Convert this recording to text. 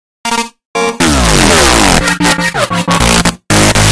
(no speech)